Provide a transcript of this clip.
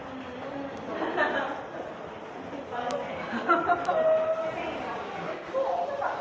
(no speech)